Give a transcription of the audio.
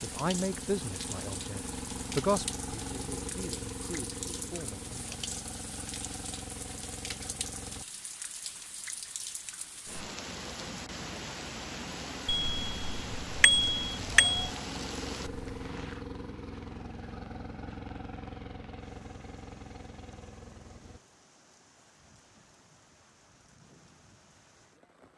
If I make business my object, the gospel preachers will feel and prove his former conduct.